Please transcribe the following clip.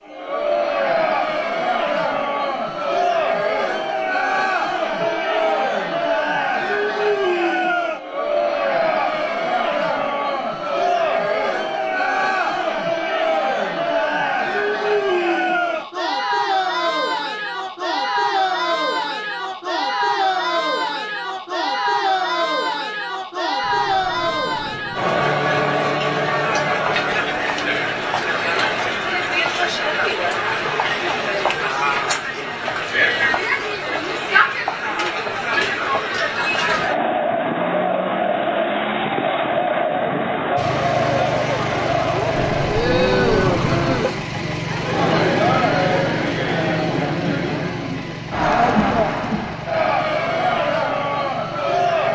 (no speech)